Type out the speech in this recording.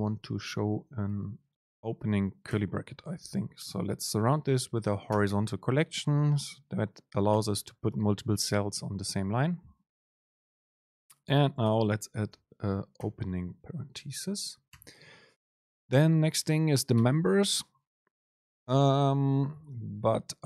want to show an opening curly bracket, I think. So let's surround this with a horizontal collection that allows us to put multiple cells on the same line. And now let's add opening parenthesis. Then next thing is the members. But